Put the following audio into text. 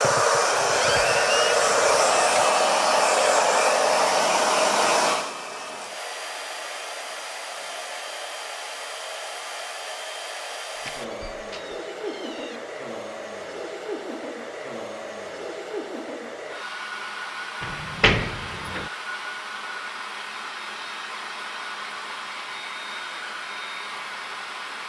(no speech)